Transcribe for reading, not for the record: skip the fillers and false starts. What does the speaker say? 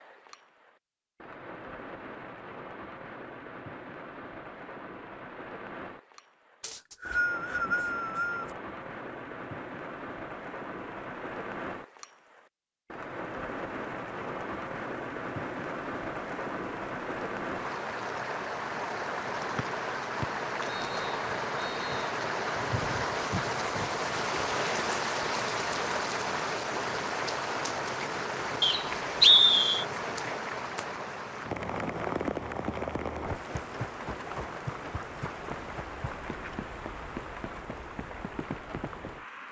(no speech)